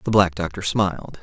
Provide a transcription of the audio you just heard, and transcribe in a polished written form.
The Black Doctor smiled.